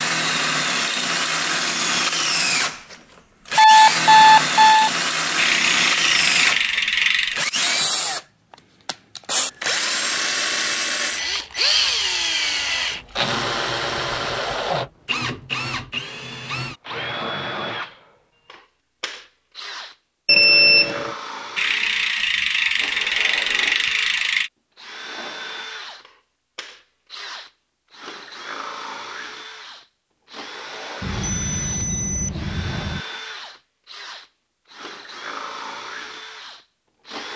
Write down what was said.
(no speech)